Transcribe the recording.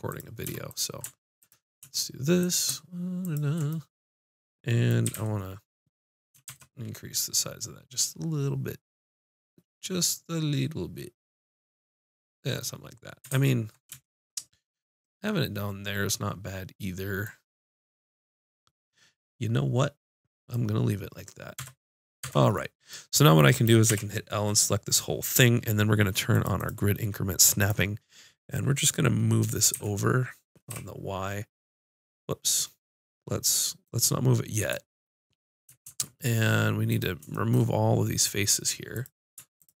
recording a video. So let's do this. And I want to increase the size of that just a little bit. Just a little bit. Yeah, something like that. I mean, having it down there is not bad either. You know what? I'm going to leave it like that. All right. So now what I can do is I can hit L and select this whole thing. And then we're going to turn on our grid increment snapping. And we're just going to move this over on the Y. Whoops. Let's not move it yet. And we need to remove all of these faces here.